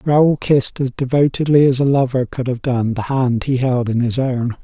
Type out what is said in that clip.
Raoul kissed as devotedly as a lover could have done the hand he held in his own.